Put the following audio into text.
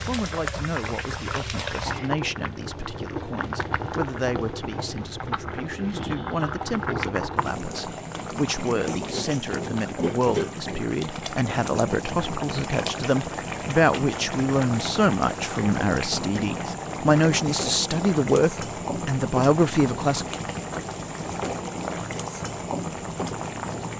One would like to know what was the ultimate destination of these particular coins, whether they were to be sent as contributions to one of the temples of Esculapius, which were the centre of the medical world at this period, and had elaborate hospitals attached to them, about which we learn so much from Aristides. My notion is to study the work and the biography of a classic